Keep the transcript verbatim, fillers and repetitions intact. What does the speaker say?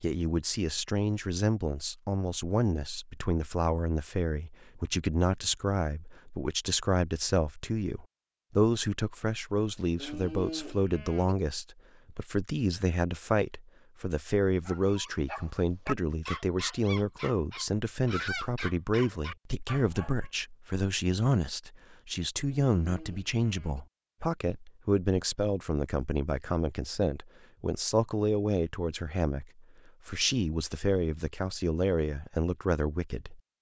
yet you would see a strange resemblance, almost oneness, between the flower and the fairy, which you could not describe, but which described itself to you. Those who took fresh rose leaves for their boats floated the longest, but for these they had to fight, for the fairy of the rose tree complained bitterly that they were stealing her clothes, and defended her property bravely. "Take care of the birch, for though she is honest, she is too young not to be changeable." Pocket, who had been expelled from the company by common consent, went sulkily away towards her hammock, for she was the fairy of the calceolaria and looked rather wicked.